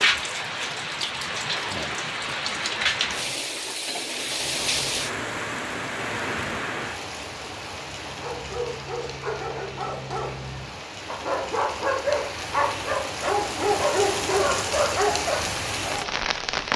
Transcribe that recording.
(no speech)